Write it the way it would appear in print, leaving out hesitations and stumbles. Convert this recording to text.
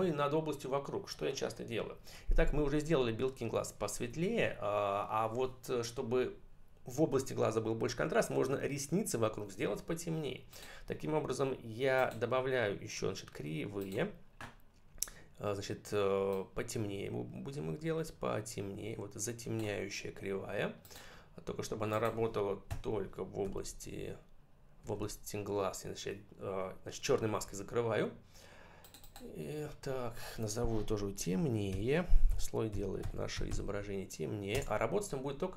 и над областью вокруг, что я часто делаю. Итак, мы уже сделали белки глаз посветлее, а вот чтобы в области глаза был больше контраст, можно ресницы вокруг сделать потемнее. Таким образом, я добавляю еще, значит, кривые, значит, потемнее будем их делать, потемнее, вот затемняющая кривая, только чтобы она работала только в области глаз. Значит, черной маской закрываю. И, так, назову тоже темнее. Слой делает наше изображение темнее. А работать он будет только